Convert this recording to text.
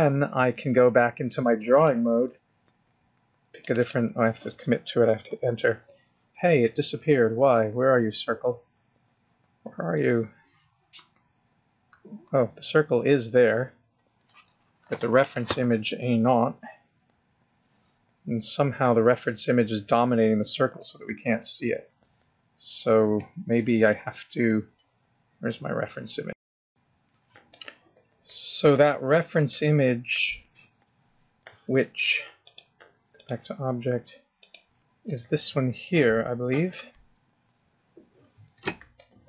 And I can go back into my drawing mode, pick a different, I have to commit to it, I have to enter. Hey, it disappeared. Why? Where are you, circle? Where are you? Oh, the circle is there, but the reference image ain't not. And somehow the reference image is dominating the circle so that we can't see it. So maybe I have to, where's my reference image? So that reference image, which, back to object, is this one here, I believe.